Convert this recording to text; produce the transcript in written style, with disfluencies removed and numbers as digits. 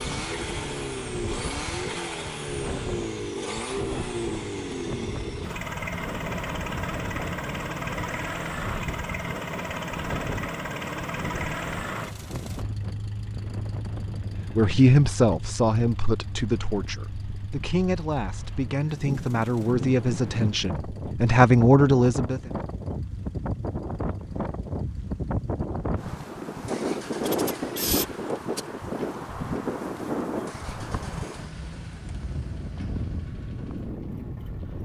where he himself saw him put to the torture. The king at last began to think the matter worthy of his attention, and having ordered Elizabeth...